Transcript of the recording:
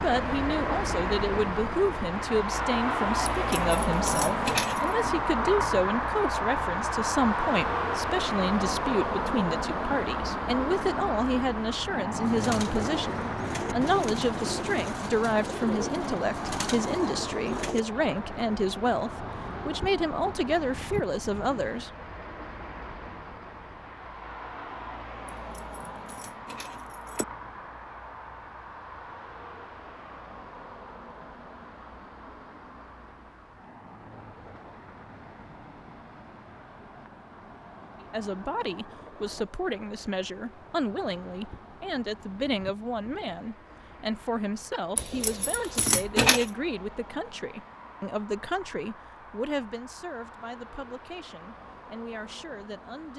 But he knew also that it would behoove him to abstain from speaking of himself, unless he could do so in close reference to some point, especially in dispute between the two parties. And with it all he had an assurance in his own position, a knowledge of the strength derived from his intellect, his industry, his rank, and his wealth, which made him altogether fearless of others. As a body, was supporting this measure, unwillingly, and at the bidding of one man, and for himself he was bound to say that he agreed with the country. Of the country would have been served by the publication, and we are sure that undue